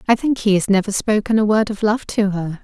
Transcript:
I think he has never spoken a word of love to her.